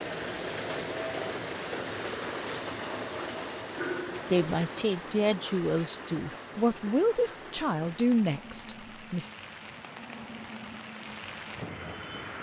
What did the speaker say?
They might take their jewels too. What will this child do next?